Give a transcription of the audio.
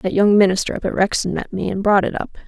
That young minister up at Rexton met me and brought it up.